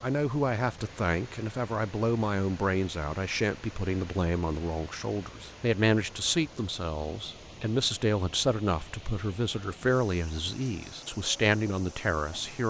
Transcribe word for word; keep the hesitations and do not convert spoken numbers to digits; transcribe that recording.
I know who I have to thank, and if ever I blow my own brains out, I shan't be putting the blame on the wrong shoulders. They had managed to seat themselves, and Missus Dale had said enough to put her visitor fairly at his ease. She was standing on the terrace, hearing